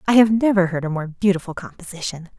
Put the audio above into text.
I have never heard a more beautiful composition.